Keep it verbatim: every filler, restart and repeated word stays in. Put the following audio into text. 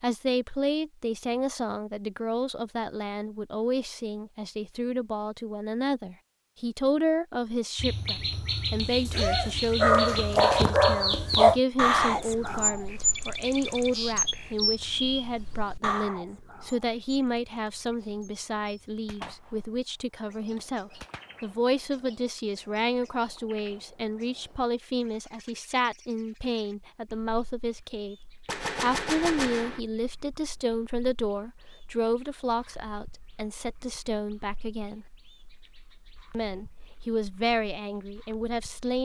As they played, they sang a song that the girls of that land would always sing as they threw the ball to one another. He told her of his shipwreck and begged her to show him the way to the town and give him some old garment or any old wrap in which she had brought the linen, so that he might have something besides leaves with which to cover himself. The voice of Odysseus rang across the waves and reached Polyphemus as he sat in pain at the mouth of his cave. After the meal, he lifted the stone from the door, drove the flocks out, and set the stone back again. Men, he was very angry and would have slain